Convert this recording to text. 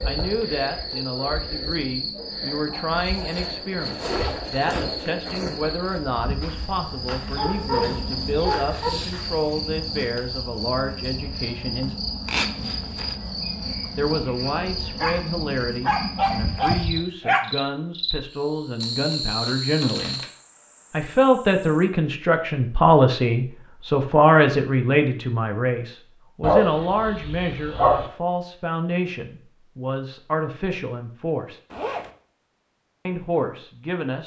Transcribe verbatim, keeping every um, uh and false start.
I knew that, in a large degree, we were trying an experiment, that of testing whether or not it was possible for Negroes to build up and control the affairs of a large education institution. There was a widespread hilarity and a free use of guns, pistols, and gunpowder generally. I felt that the Reconstruction policy, so far as it related to my race, was in a large measure on a false foundation, was artificial and forced. The horse given us